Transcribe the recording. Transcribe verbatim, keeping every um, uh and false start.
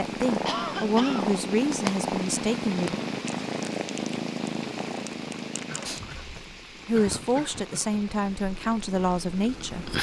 thing, a woman whose reason has been mistakenly, who is forced at the same time to encounter the laws of nature.